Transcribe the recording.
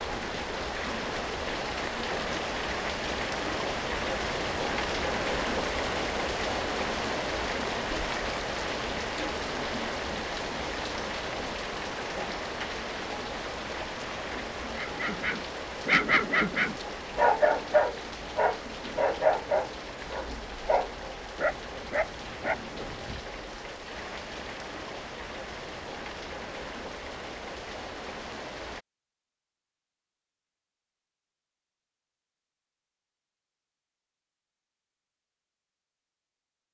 (no speech)